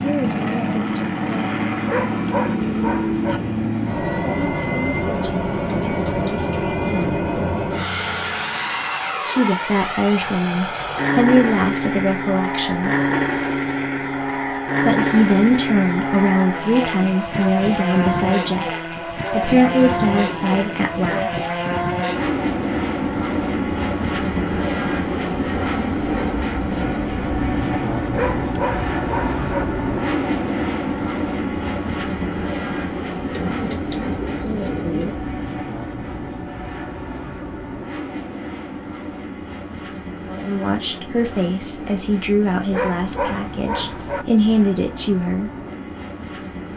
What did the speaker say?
Here is my sister. Several tiny stitches into a very straight and beautiful dance. She's a fat Irishwoman. Henry laughed at the recollection. But he then turned around 3 times and lay down beside Jess, apparently satisfied at last. And watched her face as he drew out his last package and handed it to her.